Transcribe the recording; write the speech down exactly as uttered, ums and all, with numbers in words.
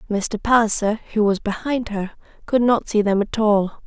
Mister Palliser, who was behind her, could not see them at all.